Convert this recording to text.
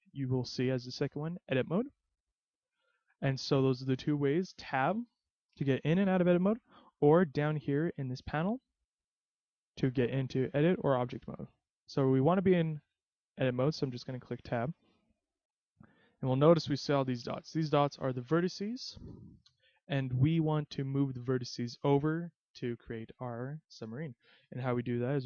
you will see as the second one, edit mode. And so those are the two ways, tab to get in and out of edit mode, or down here in this panel to get into edit or object mode. So we want to be in edit mode, so I'm just going to click tab. And we'll notice we see all these dots. These dots are the vertices, and we want to move the vertices over to create our submarine. And how we do that is